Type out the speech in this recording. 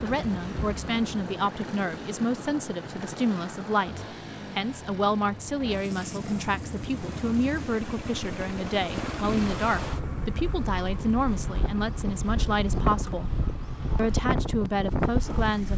The retina, or expansion of the optic nerve, is most sensitive to the stimulus of light. Hence, a well-marked ciliary muscle contracts the pupil to a mere vertical fissure during the day, while in the dark the pupil dilates enormously and lets in as much light as possible. They are attached to a bed of close glands